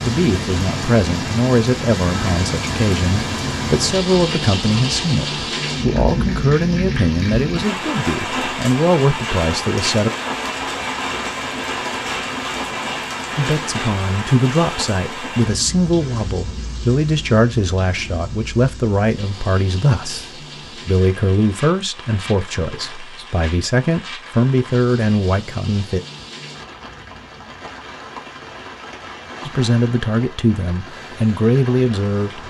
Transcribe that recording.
The beef was not present, nor is it ever upon such occasions, but several of the company had seen it, who all concurred in the opinion that it was a good beef, and well worth the price that was set bets upon to the drop site. With a single wobble, Billy discharged his last shot, which left the right of parties thus: Billy Curlew first and fourth choice, Spivey second, Firmby third, and White Cotton fifth. He presented the target to them and gravely observed,